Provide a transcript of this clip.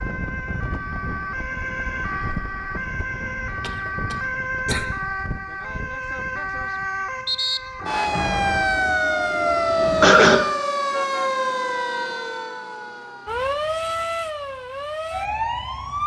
(no speech)